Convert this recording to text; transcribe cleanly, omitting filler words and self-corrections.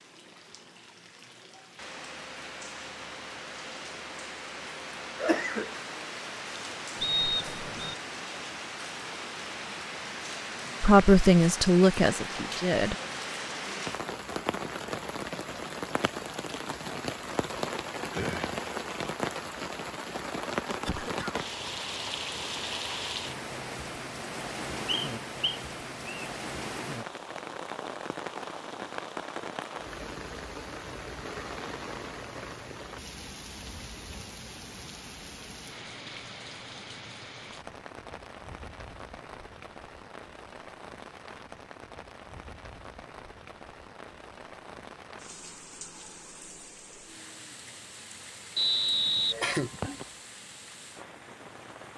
Proper thing is to look as if you did.